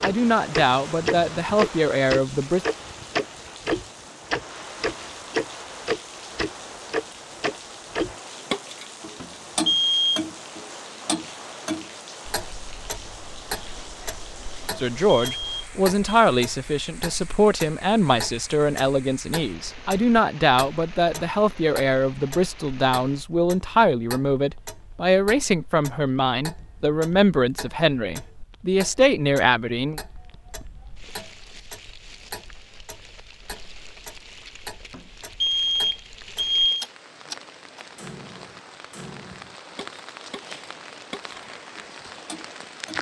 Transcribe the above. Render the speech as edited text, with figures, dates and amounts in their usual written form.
I do not doubt, but that the healthier air of the Bristol Sir George was entirely sufficient to support him and my sister in elegance and ease. I do not doubt, but that the healthier air of the Bristol Downs will entirely remove it, by erasing from her mind the remembrance of Henry. The estate near Aberdeen